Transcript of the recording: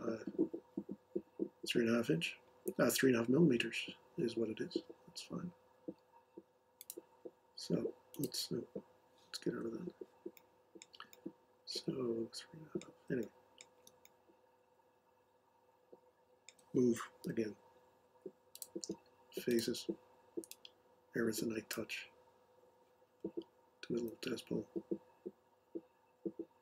3.5 inch. 3.5 millimeters is what it is. That's fine. So let's get out of that. So 3.5. Anyway, move again. Faces. Aerodynamic touch. Do a little test pull.